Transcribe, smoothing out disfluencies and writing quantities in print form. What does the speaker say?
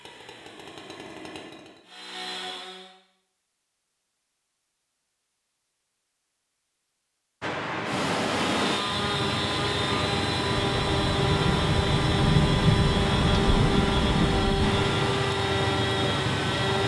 (no speech)